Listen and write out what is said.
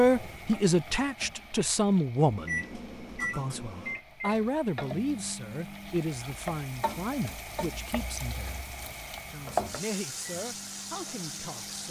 He is attached to some woman. Boswell. I rather believe, sir, it is the fine climate which keeps him there. Johnson. Nay, sir, how can you talk